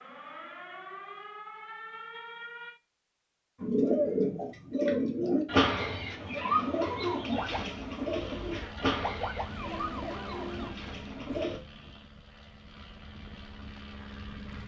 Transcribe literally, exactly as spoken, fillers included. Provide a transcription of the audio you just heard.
(no speech)